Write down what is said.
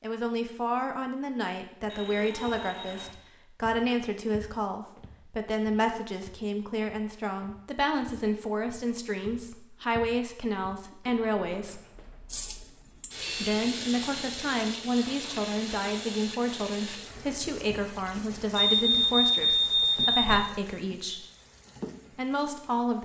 It was only far on in the night that the wary telegraphist got an answer to his calls, but then the messages came clear and strong. The balance is in forests and streams, highways, canals, and railways. Then, in the course of time, one of these children died leaving 4 children. His 2-acre farm was divided into 4 strips of a ½ acre each, and most all of